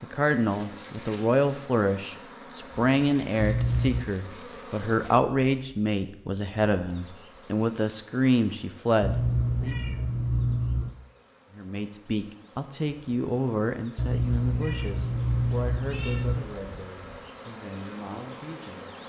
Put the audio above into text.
The cardinal, with a royal flourish, sprang in air to seek her, but her outraged mate was ahead of him, and with a scream she fled. Her mate's beak. I'll take you over and set you in the bushes, where I heard those other red birds, and then you out of the beaches.